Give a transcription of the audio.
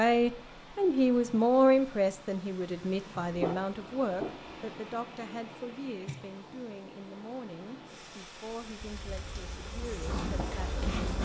and he was more impressed than he would admit by the amount of work that the doctor had for years been doing in the morning before his intellectual superiors had sat